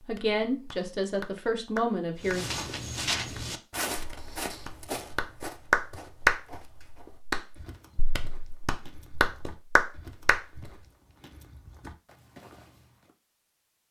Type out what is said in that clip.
Again, just as at the first moment of hearing.